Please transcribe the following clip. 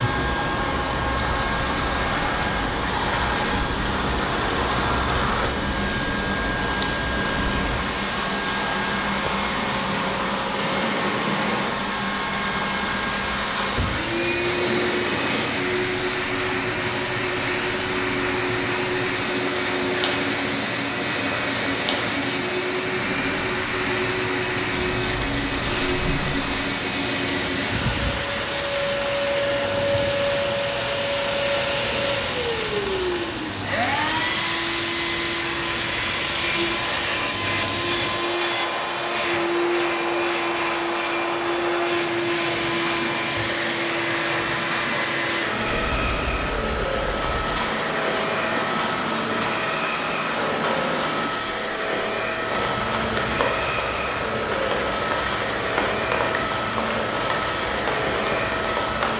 (no speech)